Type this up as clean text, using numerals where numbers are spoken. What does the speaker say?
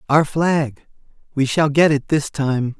Our flag. We shall get it this time.